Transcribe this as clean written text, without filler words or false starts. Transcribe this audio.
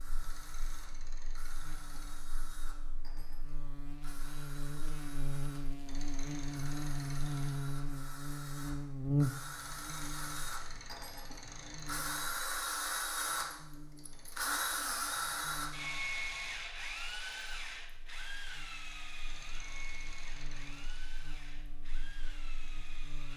(no speech)